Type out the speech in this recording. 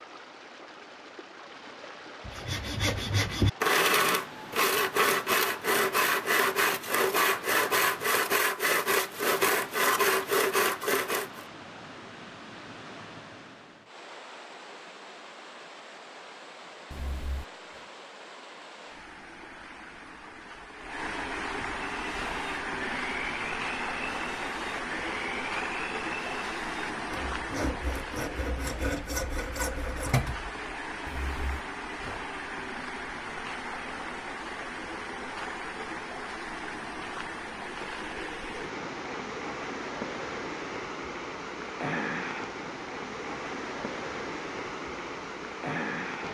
(no speech)